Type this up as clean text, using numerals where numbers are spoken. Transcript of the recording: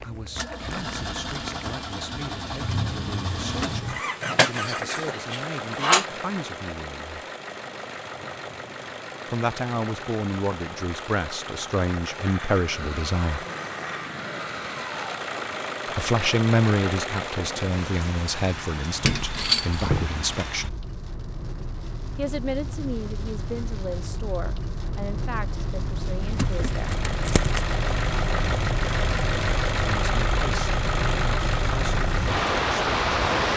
I was out in the streets at night in the speed of taken to the surgery. Didn't know how to service a maid and do all kinds of new work. From that hour was born in Roderick Drew's breast a strange, imperishable desire. A flashing memory of his captors turned the owl's head for an instant in backward inspection. He has admitted to me that he has been to Lynn's store, and in fact has been pursuing inquiries there. There was no place.